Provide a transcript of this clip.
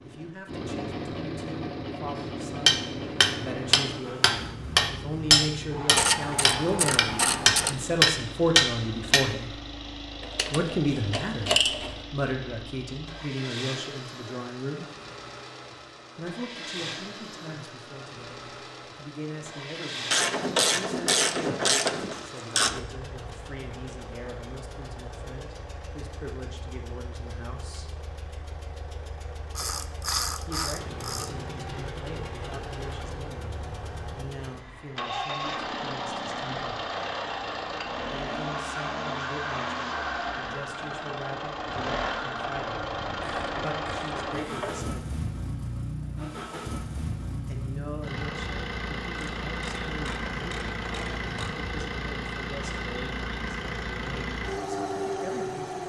If you have to choose between two, father and son, better choose the other. If only make sure the other scoundrel will marry you and settle some fortune on you beforehand. What can be the matter? Muttered Rakitin, leading Alyosha into the drawing room. And I've looked at you 100 times before today. I began asking everyone. Said Rakitin with the free and easy air of a most intimate friend who is privileged to give orders in the house. He's right here, without Alyosha's money. And now, feeling ashamed, he next his temper. Everything was simple and good-natured. The gestures were rapid, direct, and fighting. But she was greatly listening. And you know, Alyosha,